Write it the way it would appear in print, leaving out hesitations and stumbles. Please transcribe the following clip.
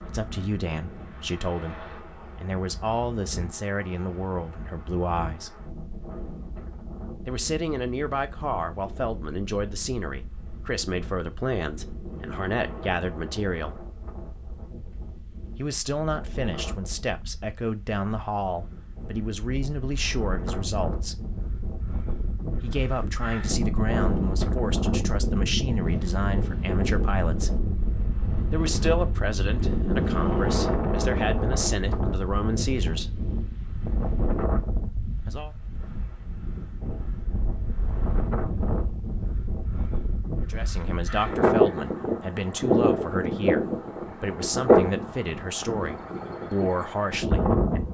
"It's up to you, Dan," she told him, and there was all the sincerity in the world in her blue eyes. They were sitting in a nearby car while Feldman enjoyed the scenery. Chris made further plans, and Harnett gathered material. He was still not finished when steps echoed down the hall, but he was reasonably sure of his results. He gave up trying to see the ground and was forced to trust the machinery designed for amateur pilots. There was still a president and a Congress, as there had been a Senate under the Roman Caesars. As all addressing him as Dr. Feldman had been too low for her to hear, but it was something that fitted her story. War harshly,